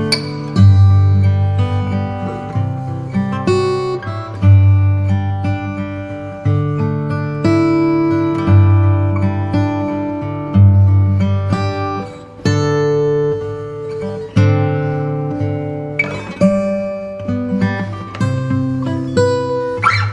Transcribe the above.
(no speech)